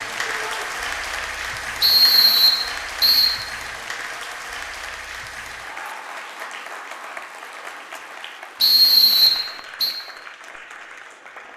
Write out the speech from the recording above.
(no speech)